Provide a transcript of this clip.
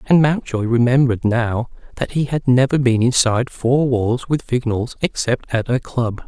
and Mountjoy remembered now that he had never been inside 4 walls with Vignolles except at a club.